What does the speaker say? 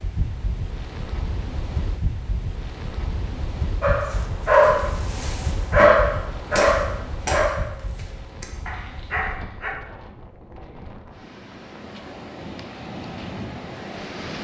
(no speech)